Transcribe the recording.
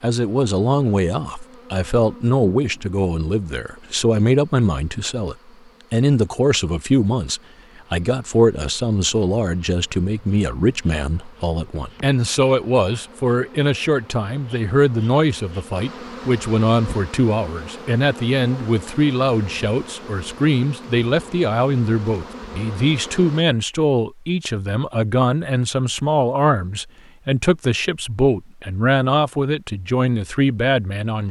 As it was a long way off, I felt no wish to go and live there, so I made up my mind to sell it. And in the course of a few months, I got for it a sum so large as to make me a rich man all at once. And so it was, for in a short time they heard the noise of the fight, which went on for 2 hours, and at the end, with 3 loud shouts or screams, they left the isle in their boat. These 2 men stole each of them a gun and some small arms, and took the ship's boat, and ran off with it to join the 3 bad men on